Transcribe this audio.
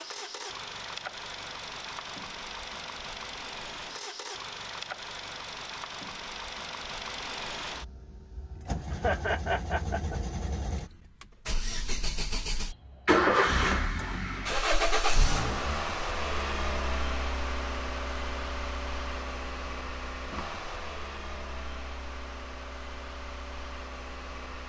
(no speech)